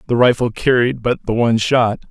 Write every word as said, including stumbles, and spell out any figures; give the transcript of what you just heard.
the rifle carried but the one shot.